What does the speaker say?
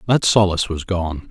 That solace was gone.